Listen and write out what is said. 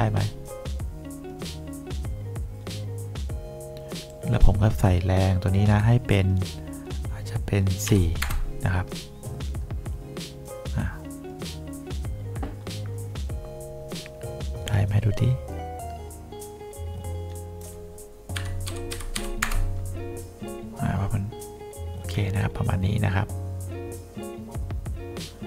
ได้ไหมแล้วผมก็ใส่แรงตัวนี้นะให้เป็นอาจจะเป็น4นะครับได้ไหมดูดิว่ามันโอเคนะครับประมาณนี้นะครับ